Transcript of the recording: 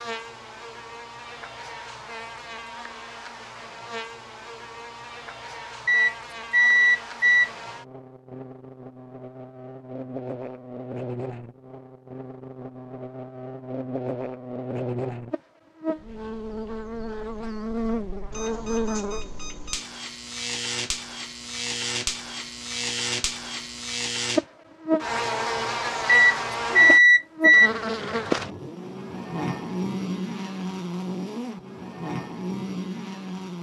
(no speech)